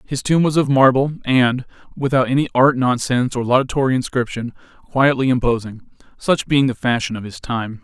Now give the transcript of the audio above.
His tomb was of marble and, without any art nonsense or laudatory inscription, quietly imposing, such being the fashion of his time.